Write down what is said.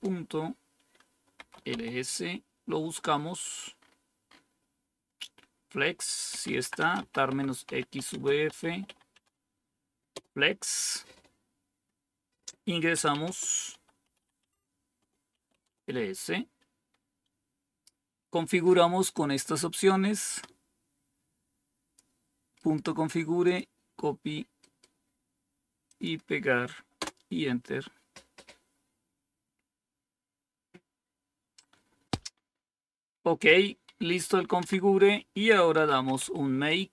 punto ls, lo buscamos, flex, si está, tar menos x sub f, flex, ingresamos ls, configuramos con estas opciones, punto configure, copy y pegar y enter. Ok, listo el configure y ahora damos un make